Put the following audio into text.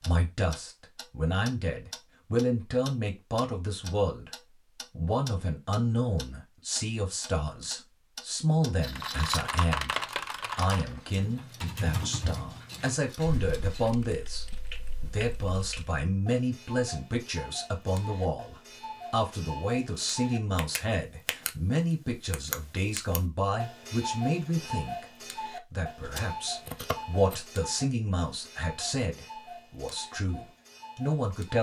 My dust, when I'm dead, will in turn make part of this world, one of an unknown sea of stars. Small then as I am kin to that star. As I pondered upon this, there passed by many pleasant pictures upon the wall. After the way the Singing Mouse had, many pictures of days gone by, which made me think that perhaps what the Singing Mouse had said was true. No one could tell